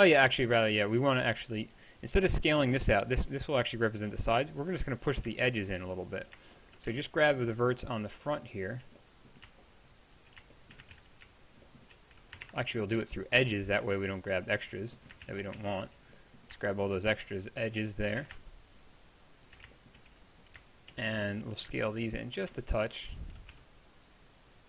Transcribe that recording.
Oh yeah, actually, rather, yeah, we want to actually, instead of scaling this out, this will actually represent the sides. We're just going to push the edges in a little bit. So just grab the verts on the front here. Actually, we'll do it through edges, that way we don't grab extras that we don't want. Let's grab all those extras, edges there. And we'll scale these in just a touch.